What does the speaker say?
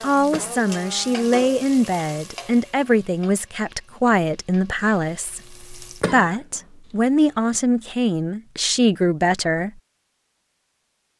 All summer she lay in bed, and everything was kept quiet in the palace. But when the autumn came, she grew better.